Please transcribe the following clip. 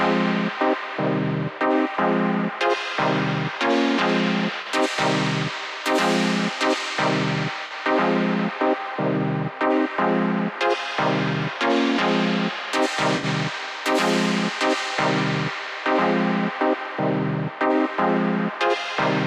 (no speech)